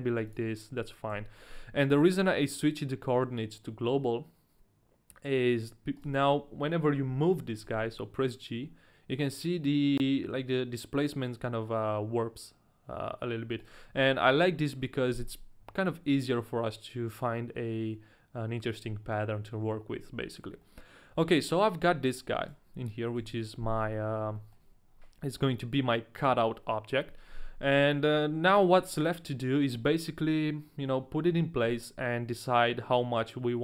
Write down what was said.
be like this, that's fine. And the reason I switched the coordinates to global is now whenever you move this guy, so press G, you can see the displacement kind of warps a little bit. And I like this because it's kind of easier for us to find an interesting pattern to work with, basically. Okay, so I've got this guy in here, which is my it's going to be my cutout object. And now what's left to do is basically, you know, put it in place and decide how much we